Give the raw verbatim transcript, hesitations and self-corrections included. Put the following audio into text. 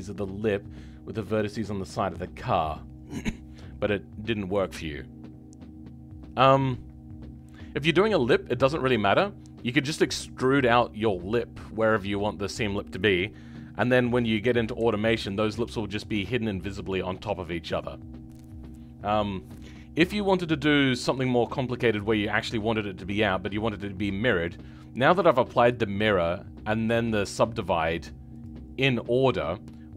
of the lip with the vertices on the side of the car. But it didn't work for you. Um, if you're doing a lip, it doesn't really matter. You could just extrude out your lip wherever you want the seam lip to be, and then when you get into automation, those lips will just be hidden invisibly on top of each other. Um, if you wanted to do something more complicated where you actually wanted it to be out, but you wanted it to be mirrored, now that I've applied the mirror and then the subdivide in order,